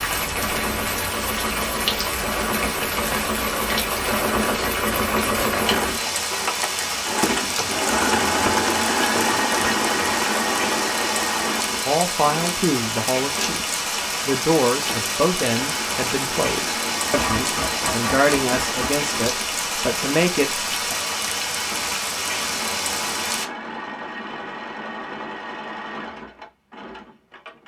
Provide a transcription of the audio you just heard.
All filed to the Hall of Chiefs. The doors at both ends had been closed, and guarding us against it, but to make it